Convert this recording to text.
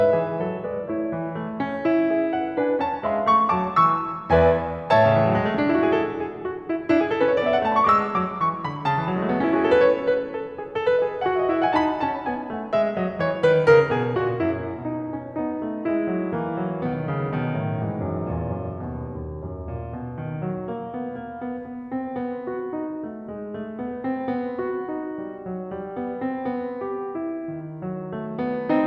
(no speech)